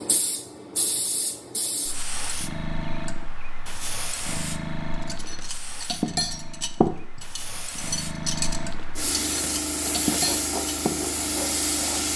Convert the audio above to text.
(no speech)